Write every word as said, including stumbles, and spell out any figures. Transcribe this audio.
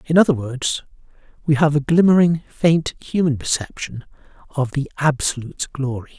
In other words, we have a glimmering, faint human perception of the absolute glory.